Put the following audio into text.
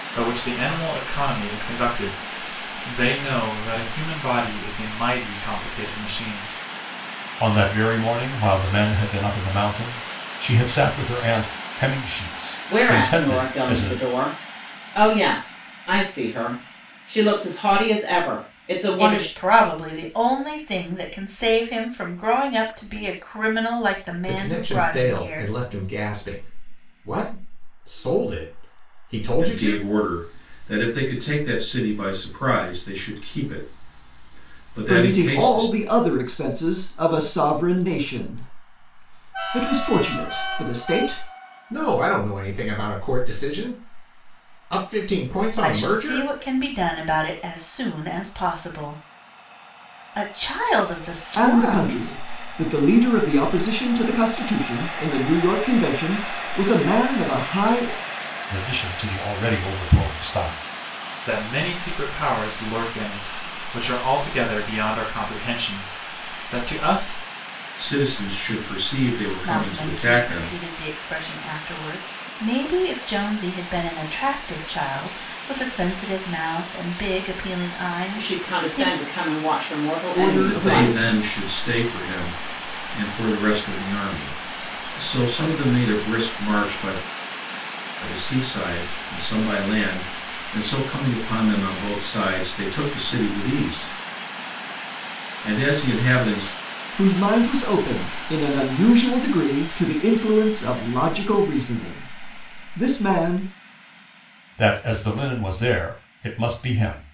by which the animal economy is conducted, they know that a human body is a mighty complicated machine. On that very morning, while the men had been up in the mountain, she had sat with her aunt hemming sheets. Where at Nora going to the door? Oh yes, I see her. She looks as haughty as ever. It's a wonder. It is probably the only thing that can save him from growing up to be a criminal like the man who brought him here. Had left him gasping. What? Sold it? He told you to? He gave order that if they could take that city by surprise, they should keep it. But that meeting all the other expenses of a sovereign nation. It was fortunate for the state. No, I don't know anything about a court decision. Up 15 points on merger? I shall see what can be done about it as soon as possible. A child of the slums. And the country, that the leader of the opposition to the Constitution in the New York Convention was a man of a high... In addition to the already overflowing stock. That many secret powers lurk in, which are altogether beyond our comprehension. That to us, citizens should perceive they were coming to attack them. Repeated the expression afterward. Maybe if Jonesy had been an attractive child, with a sensitive mouth and big, appealing eyes, she'd condescend to come and watch her mortal enemies. They then should stay for him, and for the rest of the army. So some of them made a brisk march by the seaside, and some by land, and so coming upon them on both sides, they took the city with ease. And as the inhabitants, whose mind was open in an unusual degree to the influence of logical reasoning, this man, that as the linen was there, it must be him.